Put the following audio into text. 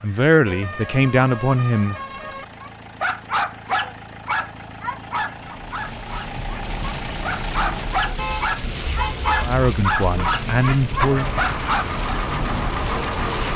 And verily there came down upon him arrogant one, and